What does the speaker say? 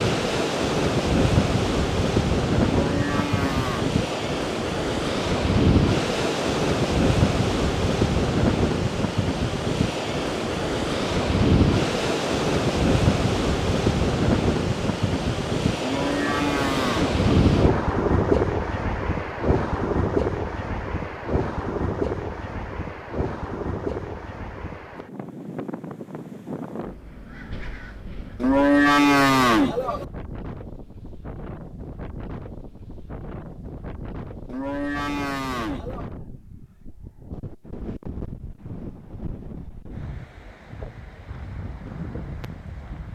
(no speech)